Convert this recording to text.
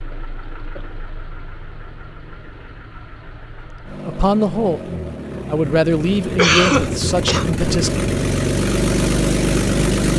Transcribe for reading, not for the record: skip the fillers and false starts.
Upon the whole, I would rather leave England with such impetus